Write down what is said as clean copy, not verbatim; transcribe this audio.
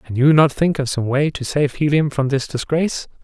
And you not think of some way to save helium from this disgrace?